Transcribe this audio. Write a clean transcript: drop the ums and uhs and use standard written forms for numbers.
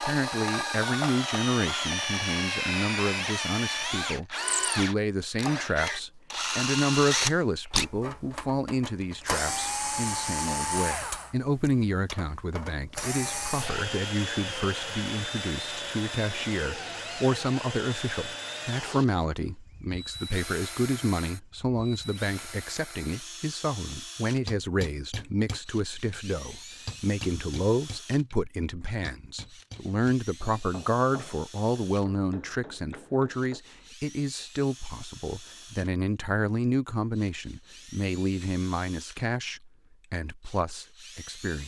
Apparently, every new generation contains a number of dishonest people who lay the same traps, and a number of careless people who fall into these traps in the same old way. In opening your account with a bank, it is proper that you should first be introduced to a cashier or some other official. That formality makes the paper as good as money so long as the bank accepting it is solid. When it has raised, mix to a stiff dough. Make into loaves and put into pans. Learned the proper guard for all the well-known tricks and forgeries, it is still possible that an entirely new combination may leave him minus cash and plus experience.